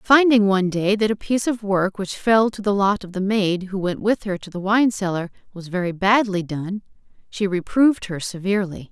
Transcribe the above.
finding one day that a piece of work which fell to the lot of the maid who went with her to the wine cellar was very badly done, she reproved her severely.